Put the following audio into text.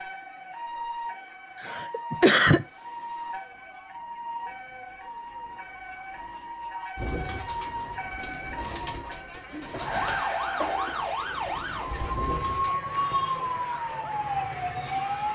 (no speech)